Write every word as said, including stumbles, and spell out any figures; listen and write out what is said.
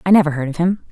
I never heard of him.